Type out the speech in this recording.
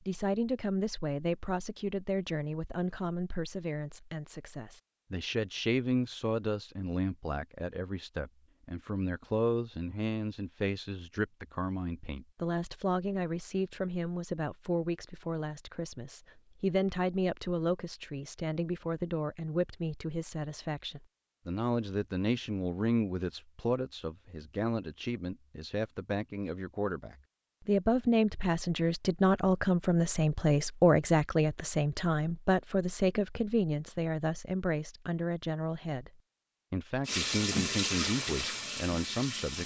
Deciding to come this way, they prosecuted their journey with uncommon perseverance and success. They shed shavings, sawdust, and lampblack at every step, and from their clothes and hands and faces dripped the carmine paint. The last flogging I received from him was about 4 weeks before last Christmas. He then tied me up to a locust tree standing before the door and whipped me to his satisfaction. The knowledge that the nation will ring with its plaudits of his gallant achievement is half the backing of your quarterback. The above-named passengers did not all come from the same place or exactly at the same time, but for the sake of convenience they are thus embraced under a general head. In fact, you seem to be thinking deeply, and on some subjects